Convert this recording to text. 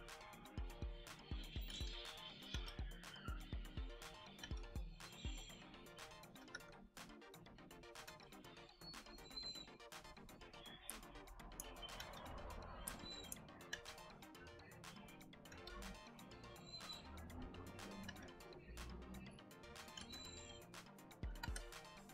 (no speech)